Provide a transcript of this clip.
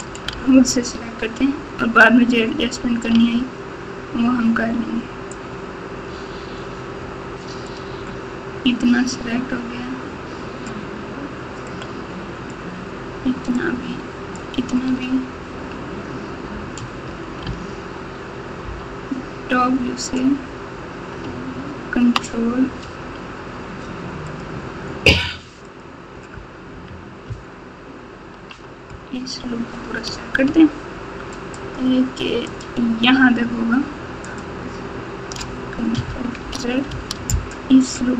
हम उससे सिलेक्ट करते हैं और बाद में जो एडजस्टमेंट करनी है वो हम कर लेंगे। इतना सिलेक्ट हो गया, इतना भी, इतना भी। टॉप व्यू से कंट्रोल इस लूप को पूरा सेट कर दें कि यहाँ तक होगा। कंट्रोल Z, इस लूप